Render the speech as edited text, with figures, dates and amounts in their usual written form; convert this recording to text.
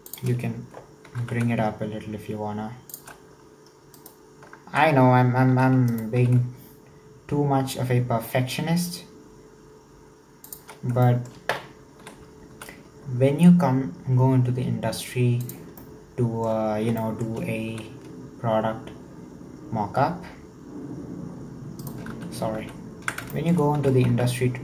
You can bring it up a little if you wanna. I know I'm being too much of a perfectionist, but when you go into the industry to you know, do a product mock-up, when you go into the industry to